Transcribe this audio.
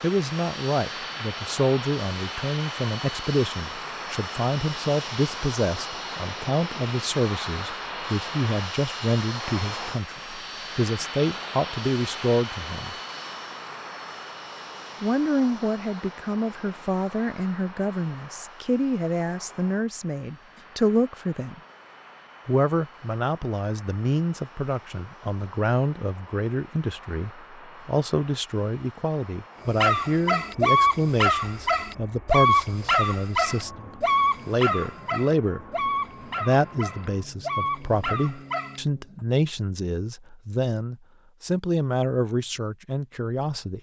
It was not right that the soldier, on returning from an expedition, should find himself dispossessed on account of the services which he had just rendered to his country. His estate ought to be restored to him. Wondering what had become of her father and her governess, Kitty had asked the nursemaid to look for them. Whoever monopolized the means of production on the ground of greater industry also destroyed equality. But I hear the exclamations of the partisans of another system. Labor, labor, that is the basis of property. Ancient nations is, then, simply a matter of research and curiosity.